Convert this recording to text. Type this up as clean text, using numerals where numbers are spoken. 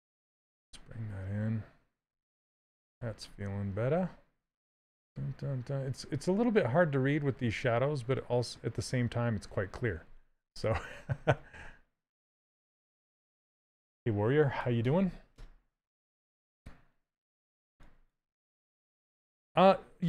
Let's bring that in. That's feeling better. Dun, dun, dun. It's a little bit hard to read with these shadows, but also at the same time it's quite clear. So hey Warrior, how you doing?